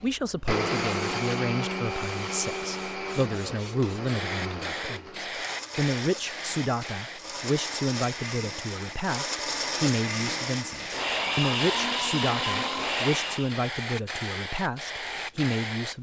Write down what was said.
We shall suppose the game to be arranged for a party of 6, though there is no rule limiting the number of players. When the rich Sudatta wished to invite the Buddha to a repast, he made use of incense. When the rich Sudatta wished to invite the Buddha to a repast, he made use of